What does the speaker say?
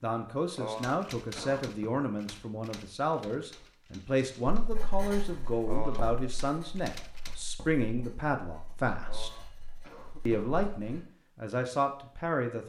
Don Cosus now took a set of the ornaments from one of the salvers and placed one of the collars of gold about his son's neck, springing the padlock fast. Of lightning, as I sought to parry the